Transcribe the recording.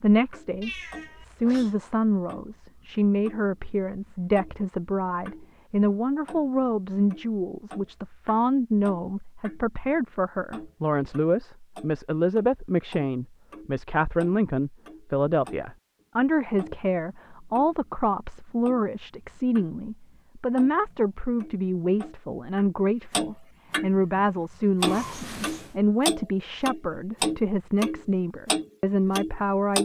The next day, as soon as the sun rose, she made her appearance, decked as a bride, in the wonderful robes and jewels which the fond gnome had prepared for her. Lawrence Lewis, Miss Elizabeth McShane, Miss Catherine Lincoln, Philadelphia. Under his care, all the crops flourished exceedingly, but the master proved to be wasteful and ungrateful, and Rubezahl soon left him and went to be shepherd to his next neighbor. As in my power, I